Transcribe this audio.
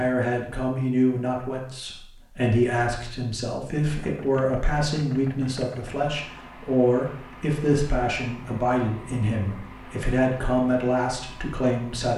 fire had come he knew not whence, and he asked himself if it were a passing weakness of the flesh, or if this passion abided in him, if it had come at last to claim satisfaction.